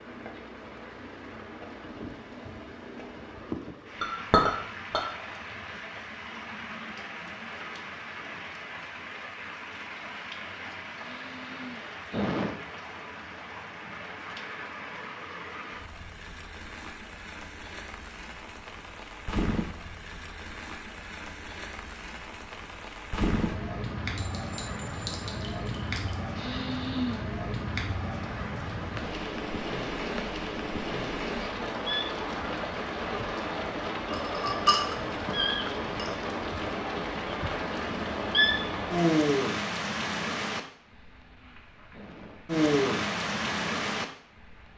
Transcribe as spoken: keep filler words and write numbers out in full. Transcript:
(no speech)